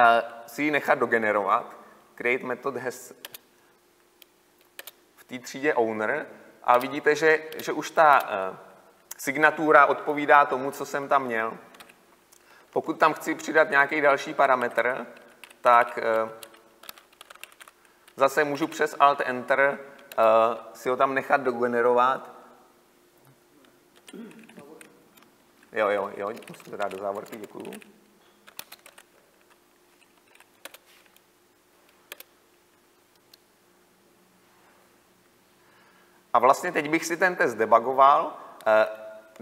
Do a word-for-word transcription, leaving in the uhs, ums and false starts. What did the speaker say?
si ji nechat dogenerovat. Create method has v té třídě owner a vidíte, že, že už ta signatura odpovídá tomu, co jsem tam měl. Pokud tam chci přidat nějaký další parametr, tak zase můžu přes Alt Enter si ho tam nechat dogenerovat. Jo, jo, jo, musím to dát do závorky, děkuju. A vlastně teď bych si ten test debugoval.